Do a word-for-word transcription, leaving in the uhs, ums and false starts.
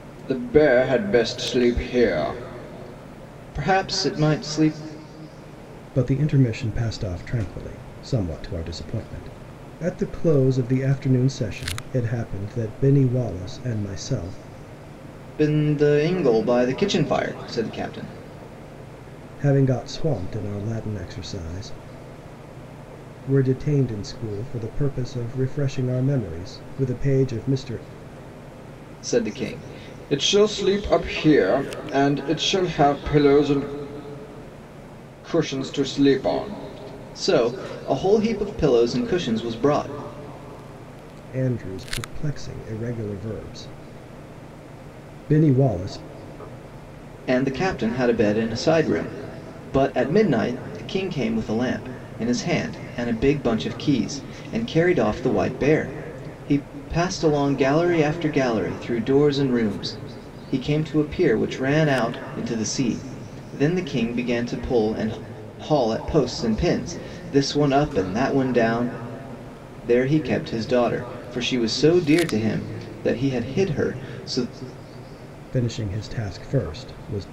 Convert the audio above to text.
The bear had best sleep here. Perhaps it might sleep... But the intermission passed off tranquilly, somewhat to our disappointment. At the close of the afternoon session, it happened that Binny Wallace and myself... "In the ingle by the kitchen fire," said the captain. Having got swamped in our Latin exercise, were detained in school for the purpose of refreshing our memories with a page of Mister Said the king, "It shall sleep up here, and it shall have pillows and cushions to sleep on." So, a whole heap of pillows and cushions was brought. Andrew's perplexing irregular verbs. Binny Wallace and the captain had a bed in a side room. But at midnight the king came with a lamp in his hand and a big bunch of keys, and carried off the white bear. He passed along gallery after gallery, through doors and rooms. He came to a pier which ran out into the sea. Then the king began to pull and haul at posts and pins, this one up and that one down. There he kept his daughter, for she was so dear to him that he had hid her so... Finishing his task first was